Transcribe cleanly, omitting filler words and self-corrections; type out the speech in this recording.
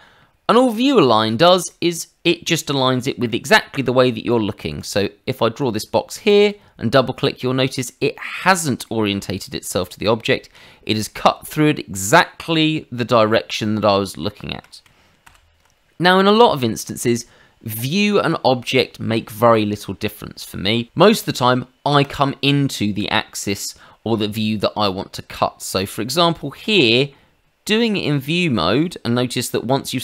And all view align does is it just aligns it with exactly the way that you're looking. So if I draw this box here and double click, you'll notice it hasn't orientated itself to the object. It has cut through it exactly the direction that I was looking at. Now, in a lot of instances, view and object make very little difference for me. Most of the time, I come into the axis or the view that I want to cut. So for example, here, doing it in view mode, and notice that once you've